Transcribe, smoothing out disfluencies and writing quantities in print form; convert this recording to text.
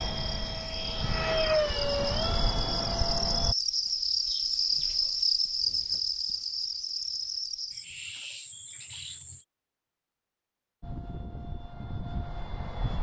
(no speech)